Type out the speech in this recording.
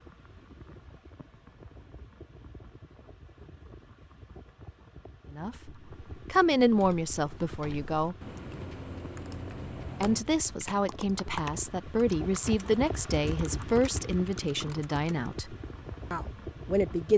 Enough? Come in and warm yourself before you go." And this was how it came to pass that Bertie received the next day his first invitation to dine out. "Now, when it begins